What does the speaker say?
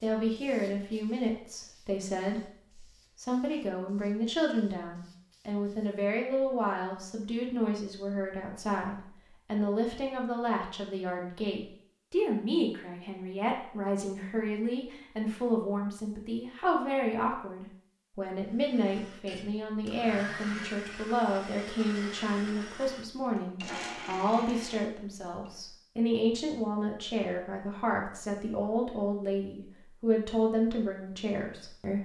"They'll be here in a few minutes," they said. "Somebody go and bring the children down." And within a very little while subdued noises were heard outside, and the lifting of the latch of the yard gate. "Dear me," cried Henriette, rising hurriedly and full of warm sympathy, "how very awkward!" When at midnight, faintly on the air from the church below, there came the chiming of Christmas morning, all bestirred themselves. In the ancient walnut chair by the hearth sat the old lady who had told them to bring the chairs.